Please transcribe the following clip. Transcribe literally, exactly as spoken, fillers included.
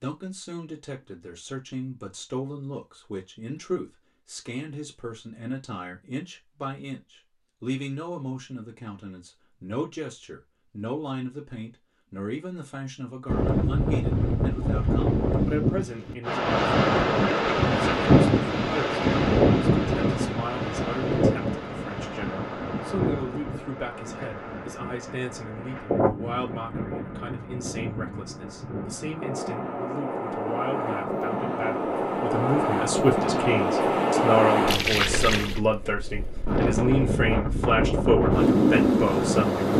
Duncan soon detected their searching but stolen looks, which, in truth, scanned his person and attire inch by inch, leaving no emotion of the countenance, no gesture, no line of the paint, nor even the fashion of a garment unheeded and without comment. But at present, in his eyes, was content to smile his utter contempt at the French general. Suddenly the Loup threw back his head, his eyes dancing and leaping with a wild mockery and a kind of insane recklessness. The same instant, the Loup, with a wild laugh, bounded backward, with a movement as swift as Cain's, snarled and voice suddenly bloodthirsty, and his lean frame flashed forward like a bent bow suddenly